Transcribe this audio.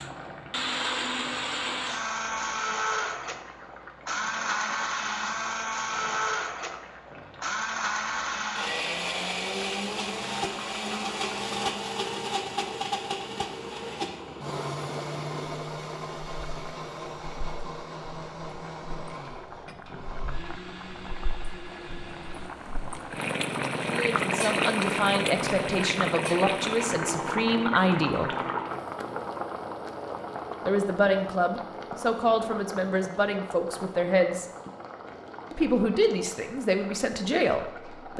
Undefined expectation of a voluptuous and supreme ideal. There is the Budding Club, so called from its members budding folks with their heads. People who did these things, they would be sent to jail.